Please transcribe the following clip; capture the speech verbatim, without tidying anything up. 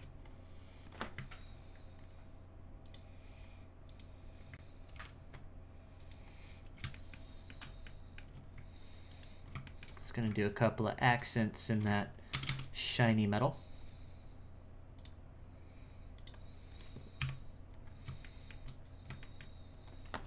It's going to do a couple of accents in that shiny metal.